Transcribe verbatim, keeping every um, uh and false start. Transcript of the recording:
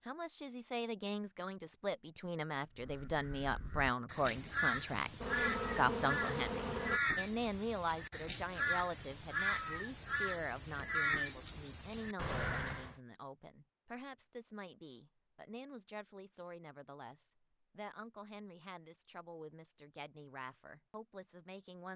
How much does he say the gang's going to split between them after they've done me up brown according to contract? Scoffed Uncle Henry, and Nan realized that her giant relative had not the least fear of not being able to meet any number of enemies in the open. Perhaps this might be, but Nan was dreadfully sorry nevertheless, that Uncle Henry had this trouble with Mister Gedney Raffer, hopeless of making one